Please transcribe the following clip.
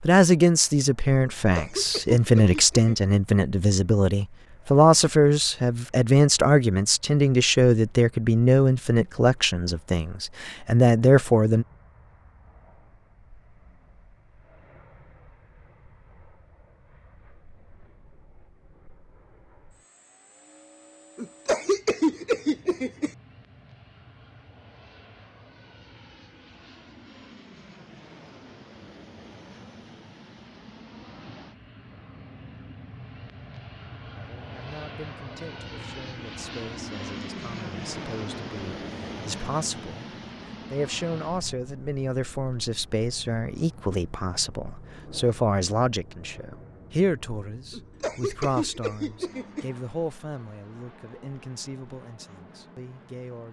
But as against these apparent facts, infinite extent and infinite divisibility, philosophers have advanced arguments tending to show that there could be no infinite collections of things, and that therefore the content with showing that space, as it is commonly supposed to be, is possible. They have shown also that many other forms of space are equally possible, so far as logic can show. Here Torres, with crossed arms, gave the whole family a look of inconceivable insolence. Georg